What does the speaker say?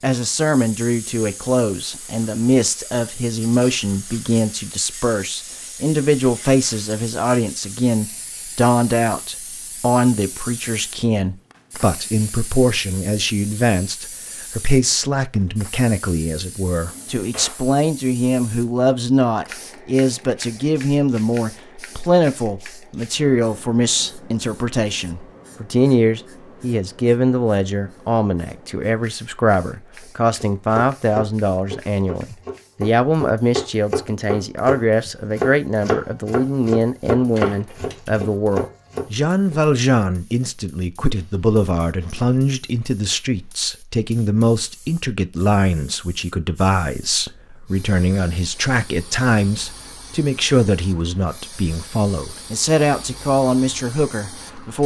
As the sermon drew to a close, and the mist of his emotion began to disperse, individual faces of his audience again dawned out on the preacher's ken. But in proportion as she advanced, her pace slackened mechanically, as it were. To explain to him who loves not is but to give him the more plentiful material for misinterpretation. For 10 years, he has given the Ledger Almanac to every subscriber, costing $5,000 annually. The album of Miss Childs contains the autographs of a great number of the leading men and women of the world. Jean Valjean instantly quitted the boulevard and plunged into the streets, taking the most intricate lines which he could devise, returning on his track at times to make sure that he was not being followed. And set out to call on Mr. Hooker